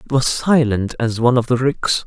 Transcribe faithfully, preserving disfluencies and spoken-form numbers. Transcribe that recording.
was silent as one of the ricks.